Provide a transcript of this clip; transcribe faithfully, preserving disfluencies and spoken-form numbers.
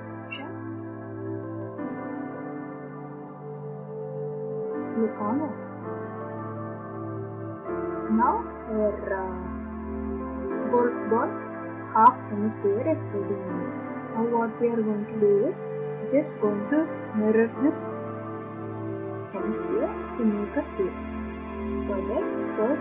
Look on it. Now our uh, golf ball half hemisphere is holding on. Now what we are going to do is just going to mirror this hemisphere to make a sphere. For that, first